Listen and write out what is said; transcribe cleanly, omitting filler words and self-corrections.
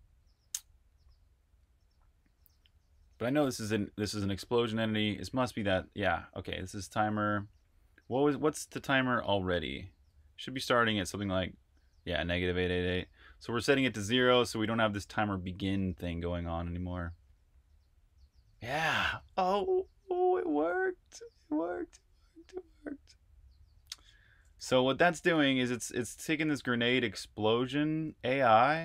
But I know this is an explosion entity. It must be that. Yeah. Okay. This is timer. What's the timer already? Should be starting at something like, yeah, -888. So we're setting it to 0, so we don't have this timer begin thing going on anymore. Yeah. Oh, it worked. It worked. So what that's doing is it's taking this grenade explosion AI